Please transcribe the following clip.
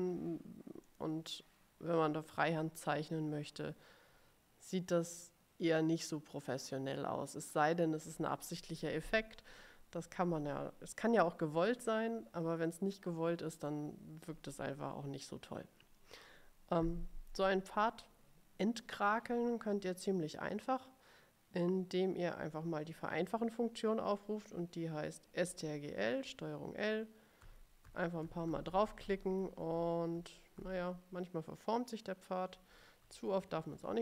Und wenn man da Freihand zeichnen möchte, sieht das eher nicht so professionell aus. Es sei denn, es ist ein absichtlicher Effekt. Das kann man ja, es kann ja auch gewollt sein, aber wenn es nicht gewollt ist, dann wirkt es einfach auch nicht so toll. So ein Pfad entkrakeln könnt ihr ziemlich einfach, indem ihr einfach mal die Vereinfachen-Funktion aufruft und die heißt strgl, Steuerung L. Einfach ein paar Mal draufklicken und naja, manchmal verformt sich der Pfad. Zu oft darf man es auch nicht.